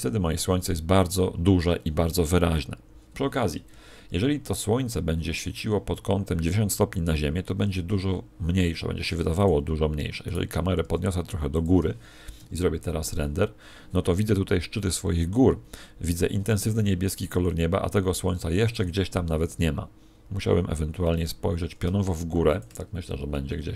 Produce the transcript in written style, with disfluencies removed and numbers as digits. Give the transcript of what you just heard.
wtedy moje słońce jest bardzo duże i bardzo wyraźne. Przy okazji, jeżeli to słońce będzie świeciło pod kątem 90 stopni na Ziemię, to będzie dużo mniejsze, będzie się wydawało dużo mniejsze. Jeżeli kamerę podniosę trochę do góry i zrobię teraz render, no to widzę tutaj szczyty swoich gór. Widzę intensywny niebieski kolor nieba, a tego słońca jeszcze gdzieś tam nawet nie ma. Musiałem ewentualnie spojrzeć pionowo w górę, tak myślę, że będzie gdzieś